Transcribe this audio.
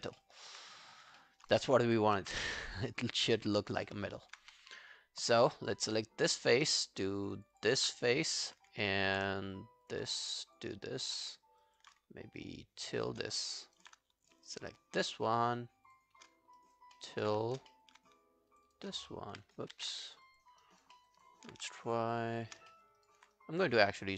That's what we want. It should look like a medal. So let's select this face, do this face, and this, do this, maybe till this. Select this one, till this one. Whoops. Let's try. I'm going to actually